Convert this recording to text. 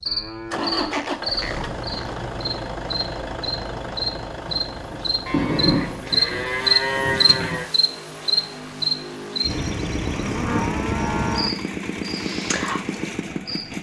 (no speech)